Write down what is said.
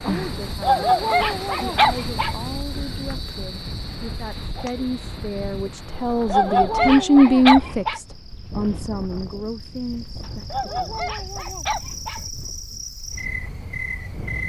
With that steady stare which tells of the attention being fixed on some engrossing spectacle.